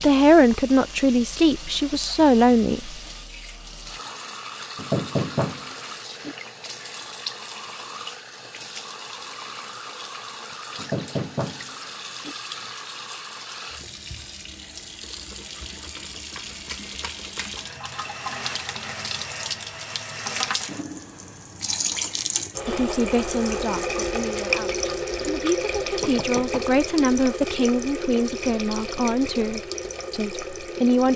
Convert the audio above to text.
The heron could not truly sleep, she was so lonely. They can see better in the dark than anywhere else. In the beautiful cathedral, the greater number of the kings and queens of Denmark are entombed. Anyone